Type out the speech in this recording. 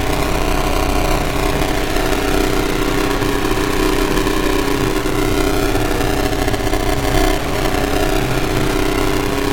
(no speech)